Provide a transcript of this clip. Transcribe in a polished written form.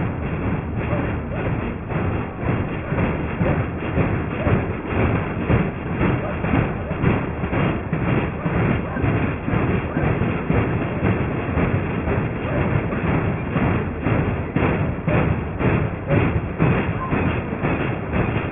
(no speech)